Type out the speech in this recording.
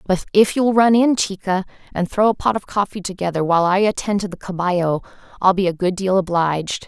But if you'll run in, chica, and throw a pot of coffee together while I attend to the caballo, I'll be a good deal obliged."